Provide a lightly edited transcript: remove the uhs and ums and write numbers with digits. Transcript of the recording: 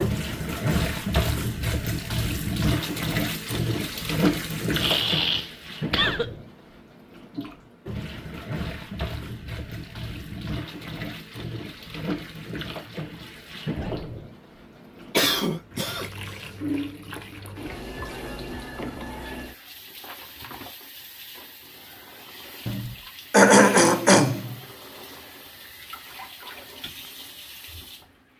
(no speech)